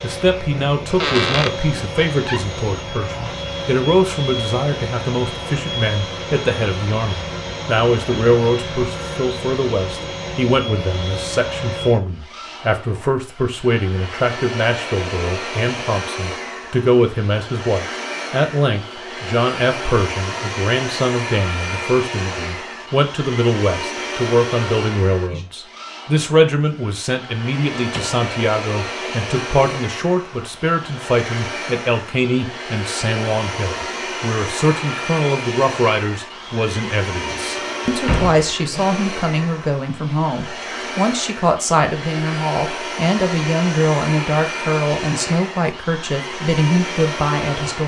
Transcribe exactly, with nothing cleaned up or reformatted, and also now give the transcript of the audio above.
The step he now took was not a piece of favoritism towards Pershing. It arose from a desire to have the most efficient men at the head of the army. Now, as the railroads pushed still further west, he went with them as section foreman, after first persuading an attractive Nashville girl, Ann Thompson, to go with him as his wife. At length, John F. Pershing, the grandson of Daniel, the first immigrant, went to the Middle West to work on building railroads. This regiment was sent immediately to Santiago and took part in the short but spirited fighting at El Caney and San Juan Hill, where a certain colonel of the Rough Riders was in evidence. Once or twice she saw him coming or going from home. Once she caught sight of him in the hall, and of a young girl in a dark curl and snow-white kerchief bidding him goodbye at his door.